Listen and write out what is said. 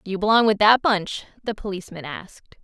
"You belong with that bunch?" the policeman asked.